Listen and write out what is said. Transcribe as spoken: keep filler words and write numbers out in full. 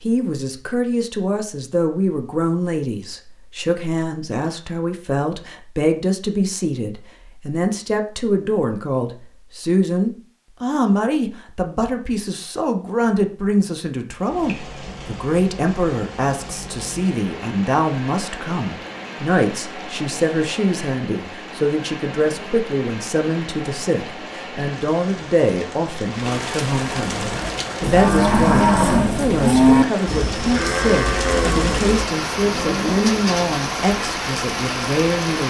He was as courteous to us as though we were grown ladies, shook hands, asked how we felt, begged us to be seated, and then stepped to a door and called, "Susan." "Ah, Marie, the butter piece is so grand it brings us into trouble." "The great emperor asks to see thee, and thou must come." Nights she set her shoes handy, so that she could dress quickly when summoned to the sick, and dawn of day often marked her homecoming. The bed was white, and the pillows were covered with pink silk and encased in slips of linen lawn exquisite with rare needlework.